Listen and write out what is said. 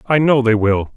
I know they will.